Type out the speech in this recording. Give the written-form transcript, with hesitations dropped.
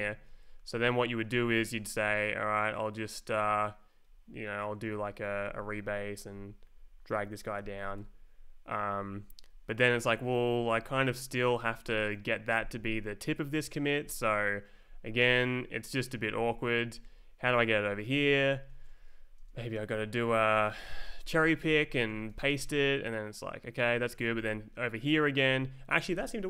here. So then what you would do is you'd say, all right, I'll just, you know, I'll do like a rebase and drag this guy down. But then it's like, well, I kind of still have to get that to be the tip of this commit. So again, it's just a bit awkward. How do I get it over here? Maybe I got to do a cherry pick and paste it. And then it's like, okay, that's good. But then over here again, actually that seemed to